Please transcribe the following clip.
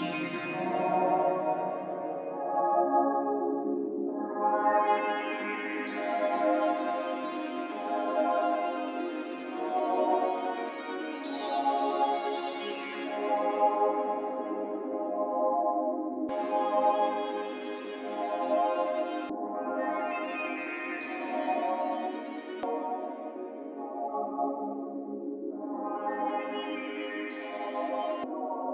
(no speech)